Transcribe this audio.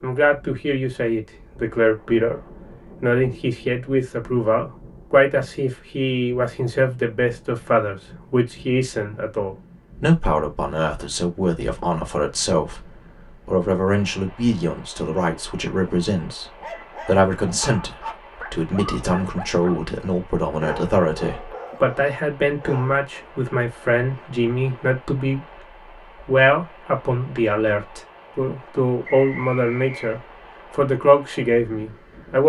I'm glad to hear you say it, declared Peter, nodding his head with approval, quite as if he was himself the best of fathers, which he isn't at all. No power upon earth is so worthy of honor for itself, or of reverential obedience to the rights which it represents, that I would consent to admit its uncontrolled and all-predominant authority. But I had been too much with my friend Jimmy not to be well upon the alert to Old Mother Nature for the cloak she gave me.